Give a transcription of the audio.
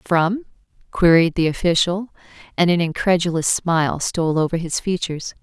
"From?" queried the official, and an incredulous smile stole over his features.